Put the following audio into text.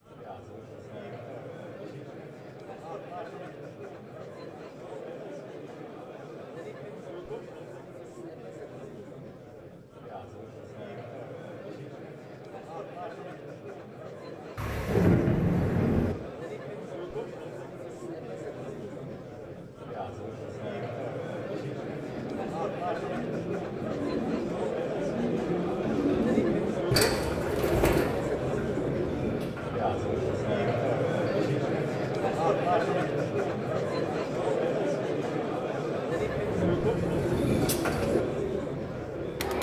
(no speech)